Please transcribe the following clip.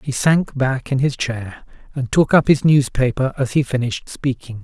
He sank back in his chair and took up his newspaper as he finished speaking.